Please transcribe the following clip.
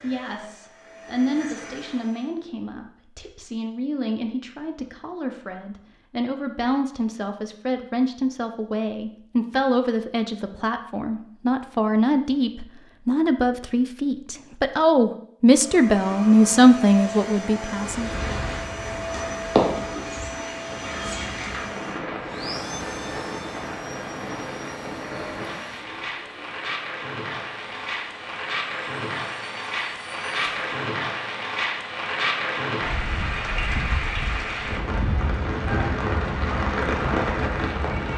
Yes. And then at the station, a man came up, tipsy and reeling, and he tried to collar Fred, and overbalanced himself as Fred wrenched himself away and fell over the edge of the platform. Not far, not deep, not above 3 feet. But oh! Mr. Bell knew something of what would be passing.